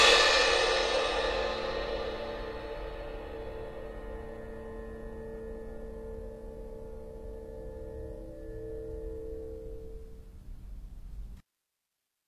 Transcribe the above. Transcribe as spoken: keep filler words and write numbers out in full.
(no speech)